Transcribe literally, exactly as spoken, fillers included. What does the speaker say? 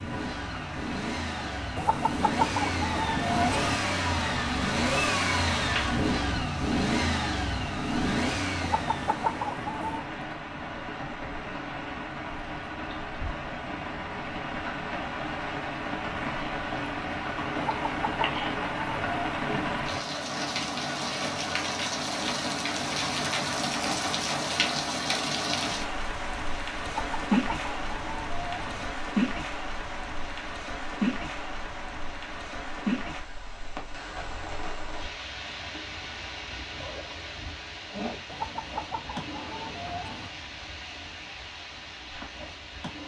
(no speech)